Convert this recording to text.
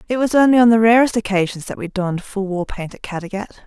It was only on the rarest occasions that we donned full war paint at Kattegat.